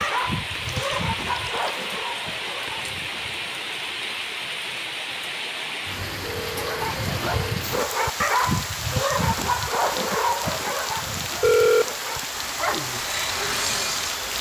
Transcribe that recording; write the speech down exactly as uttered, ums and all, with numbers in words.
(no speech)